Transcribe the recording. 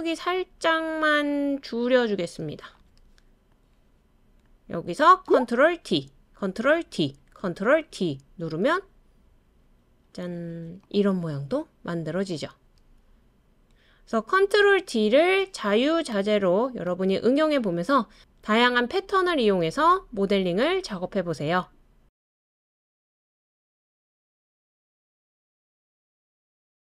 여기 살짝만 줄여주겠습니다. 여기서 컨트롤 T, 컨트롤 T, 컨트롤 T 누르면 짠! 이런 모양도 만들어지죠. 그래서 컨트롤 T를 자유자재로 여러분이 응용해 보면서 다양한 패턴을 이용해서 모델링을 작업해 보세요.